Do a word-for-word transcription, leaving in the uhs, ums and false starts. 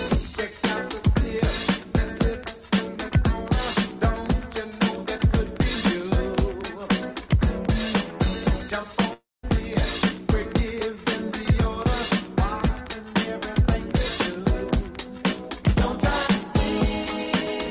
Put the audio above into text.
(no speech)